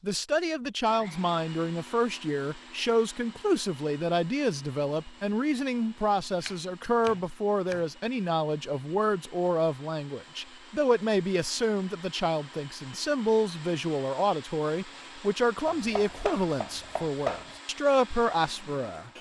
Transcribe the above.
The study of the child's mind during the first year shows conclusively that ideas develop and reasoning processes occur before there is any knowledge of words or of language, though it may be assumed that the child thinks in symbols, visual or auditory, which are clumsy equivalents for words. Astra per aspera.